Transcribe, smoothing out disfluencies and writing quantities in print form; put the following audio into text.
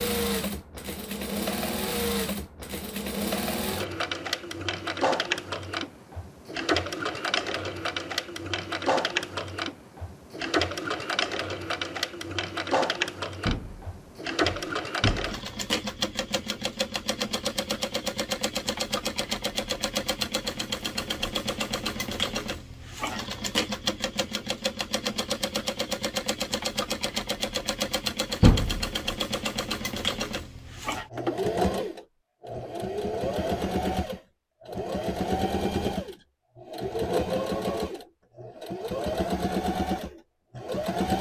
(no speech)